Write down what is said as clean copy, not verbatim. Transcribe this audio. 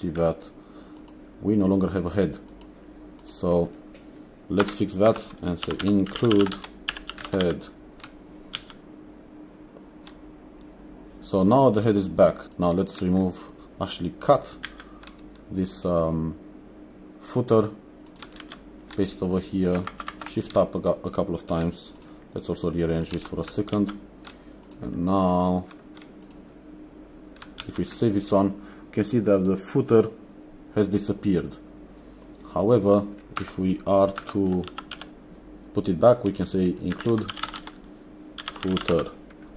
see that we no longer have a head. So let's fix that and say include head. So now the head is back. Now let's remove, actually cut this footer, paste over here, shift up a couple of times. Let's also rearrange this for a second. And now if we save this one, you can see that the footer has disappeared. However, if we are to put it back, we can say include footer.